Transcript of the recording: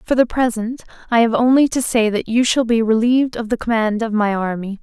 For the present, I have only to say that you shall be relieved of the command of my army.